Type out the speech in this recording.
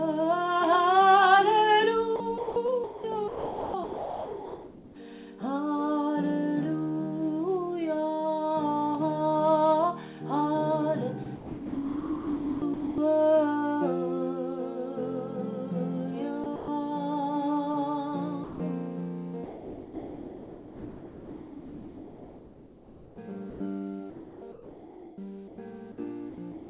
(no speech)